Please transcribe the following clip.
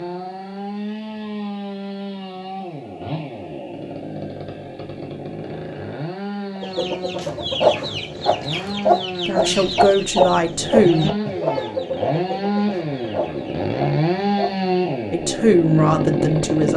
Thou shalt go to thy tomb. A tomb rather than to his